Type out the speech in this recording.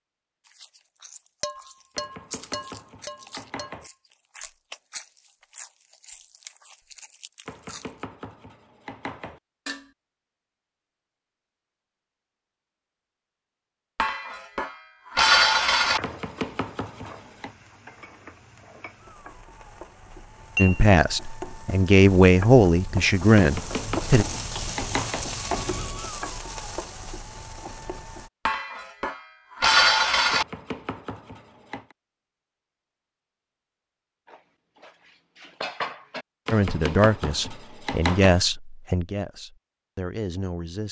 Passed and gave way wholly to chagrin. Into the darkness and guess there is no resistance.